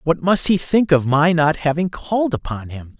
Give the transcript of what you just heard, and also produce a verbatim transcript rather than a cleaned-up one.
What must he think of my not having called upon him?